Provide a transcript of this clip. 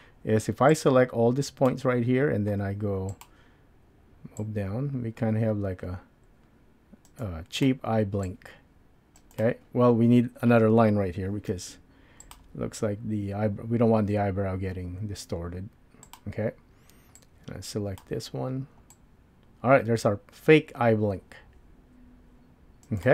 is if I select all these points right here and then I go move down, we kind of have like a cheap eye blink. Okay, well, we need another line right here because it looks like the eyebrow, we don't want the eyebrow getting distorted. Okay, let's select this one. All right, there's our fake eye blink. Okay.